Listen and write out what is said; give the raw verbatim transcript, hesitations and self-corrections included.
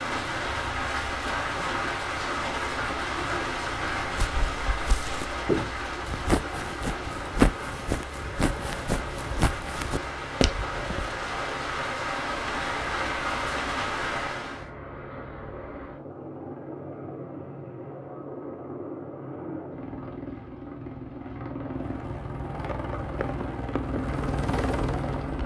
(no speech)